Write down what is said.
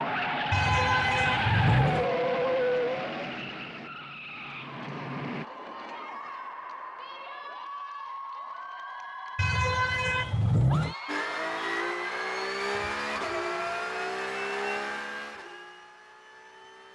(no speech)